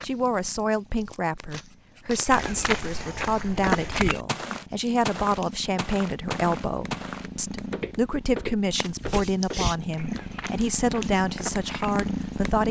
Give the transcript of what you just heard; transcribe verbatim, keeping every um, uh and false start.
She wore a soiled pink wrapper. Her satin slippers were trodden down at heel, and she had a bottle of champagne at her elbow. Lucrative commissions poured in upon him, and he settled down to such hard, methodical